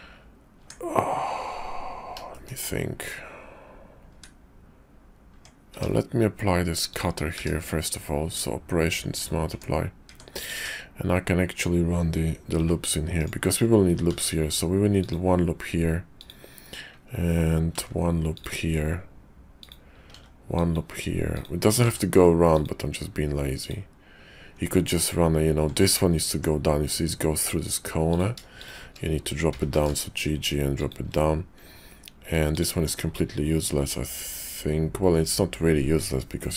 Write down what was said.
Let me think. Let me apply this cutter here first of all, so operations multiply. And I can actually run the loops in here, because we will need loops here. So we will need one loop here, and one loop here, one loop here. It doesn't have to go around, but I'm just being lazy. You could just run a, you know, this one needs to go down. You see it goes through this corner. You need to drop it down, so GG and drop it down. And this one is completely useless, I think. Well, it's not really useless because